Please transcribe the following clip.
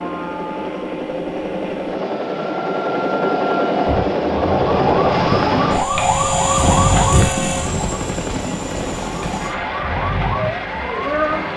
(no speech)